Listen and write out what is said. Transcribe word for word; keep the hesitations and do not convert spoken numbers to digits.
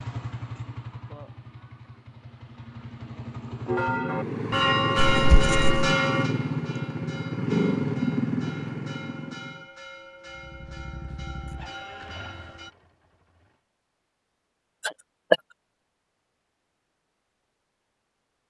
(no speech)